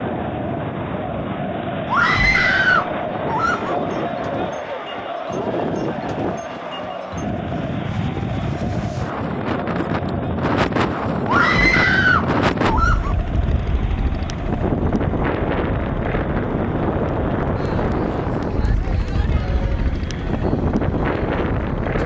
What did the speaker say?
(no speech)